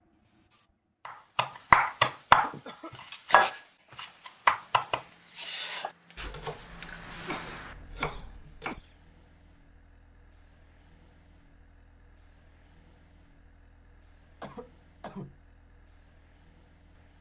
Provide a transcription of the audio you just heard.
(no speech)